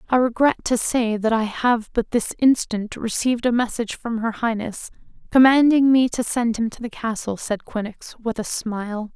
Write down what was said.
I regret to say that I have but this instant received a message from Her Highness, commanding me to send him to the castle, said Quinnox with a smile.